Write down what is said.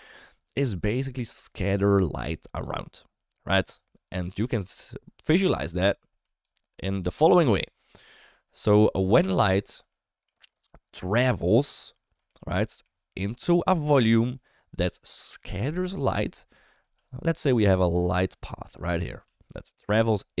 is basically scatter light around, right? And you can visualize that in the following way. So when light travels, right, into a volume that scatters light, let's say we have a light path right here that travels